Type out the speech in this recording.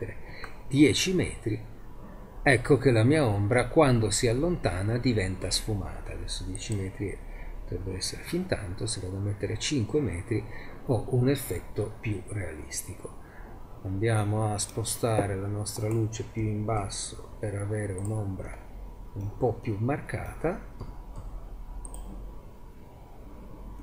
10 metri, ecco che la mia ombra quando si allontana diventa sfumata. Adesso 10 metri dovrebbe essere fin tanto, se vado a mettere 5 metri ho un effetto più realistico. Andiamo a spostare la nostra luce più in basso per avere un'ombra un po' più marcata.